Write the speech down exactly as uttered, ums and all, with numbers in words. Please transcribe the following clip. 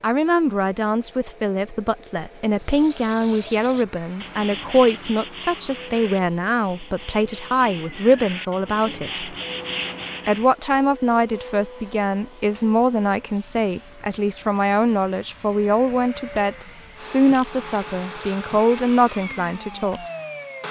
I remember I danced with Philip the butler in a pink gown with yellow ribbons and a coif not such as they wear now, but plaited high with ribbons all about it. At what time of night it first began is more than I can say, at least from my own knowledge, for we all went to bed soon after supper, being cold and not inclined to talk.